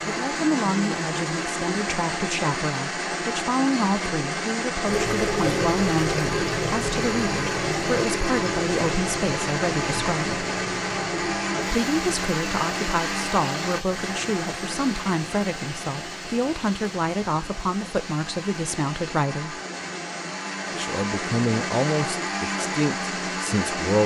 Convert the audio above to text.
Welcome along the edge of an extended tract of chaparral, which following all three, we would approach to the point well known to me as to the region, where it was parted by the open space already described. Leaving his critter to occupy the stall where Broken Shoe had for some time fretted himself, the old hunter glided off upon the footmarks of the dismounted rider. Which are becoming almost extinct since World